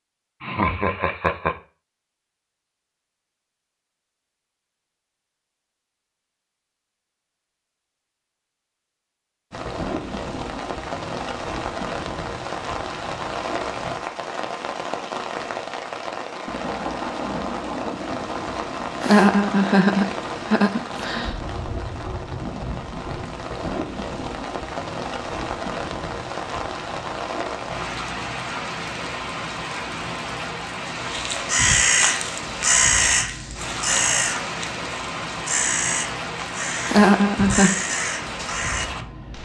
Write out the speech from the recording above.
(no speech)